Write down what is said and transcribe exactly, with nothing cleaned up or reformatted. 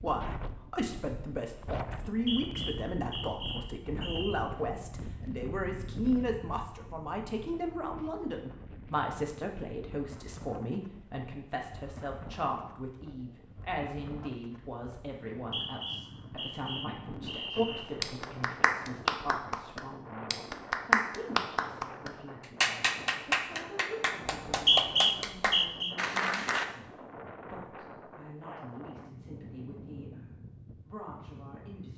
Why, I spent the best part of three weeks with them in that God-forsaken hole out west, and they were as keen as mustard on my taking them round London. My sister played hostess for me, and confessed herself charmed with Eve, as indeed was everyone else. At the sound of my footsteps, what citizen enters Mister Parker's strong room? An English vessel looking at me from the deck, with rather different looking but I am not in the least in sympathy with the uh, branch of our industry